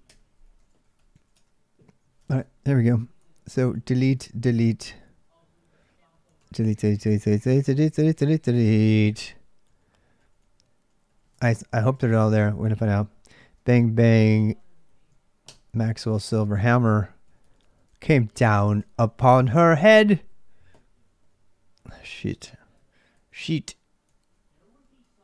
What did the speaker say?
All right, there we go. So delete. I hope they're all there. We're gonna find out. Bang bang. Maxwell Silver hammer came down upon her head. Shit.